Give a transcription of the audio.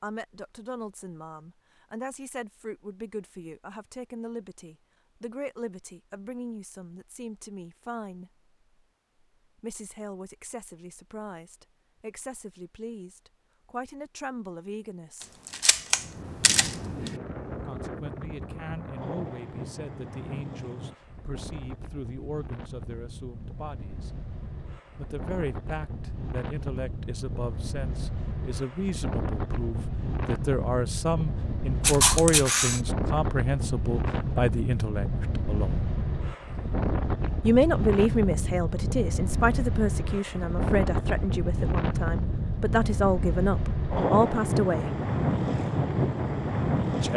I met Dr. Donaldson, ma'am, and as he said fruit would be good for you, I have taken the great liberty, of bringing you some that seemed to me fine." Mrs. Hale was excessively surprised, excessively pleased, quite in a tremble of eagerness. Consequently, it can in no way be said that the angels perceive through the organs of their assumed bodies. But the very fact that intellect is above sense is a reasonable proof that there are some incorporeal things comprehensible by the intellect alone. You may not believe me, Miss Hale, but it is, in spite of the persecution I'm afraid I threatened you with at one time. But that is all given up, all passed away.